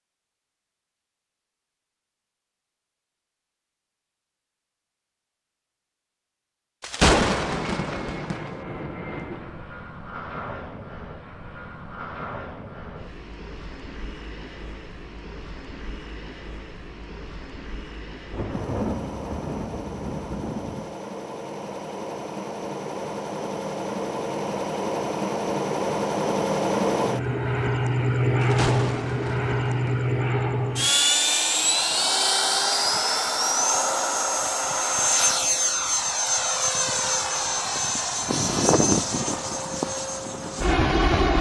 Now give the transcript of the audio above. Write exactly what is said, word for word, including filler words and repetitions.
(no speech)